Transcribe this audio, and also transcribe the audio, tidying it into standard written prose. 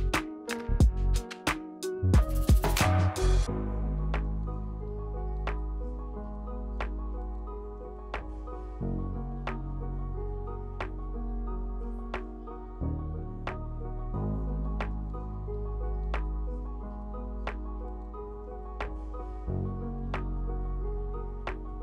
(no speech)